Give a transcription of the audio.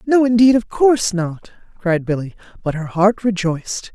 "No, indeed, of course not," cried Billy, but her heart rejoiced.